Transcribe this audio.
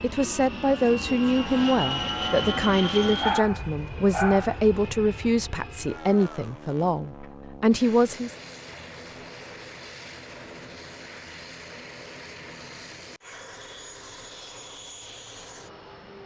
It was said by those who knew him well that the kindly little gentleman was never able to refuse Patsy anything for long, and he was his...